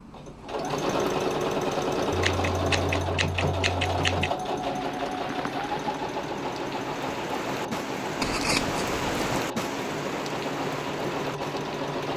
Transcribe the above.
(no speech)